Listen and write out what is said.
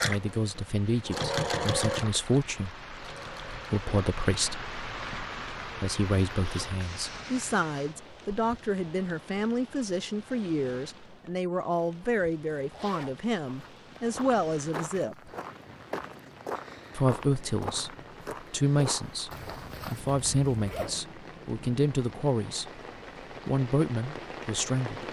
Why the gods defend Egypt from such misfortune? Replied the priest, as he raised both his hands. Besides, the doctor had been her family physician for years, and they were all very, very fond of him, as well as of Zip. 5 earth tillers, 2 masons, and 5 sandal makers were condemned to the quarries. 1 boatman was strangled.